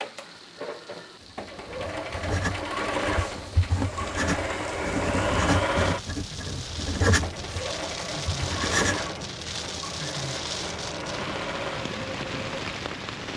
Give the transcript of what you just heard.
(no speech)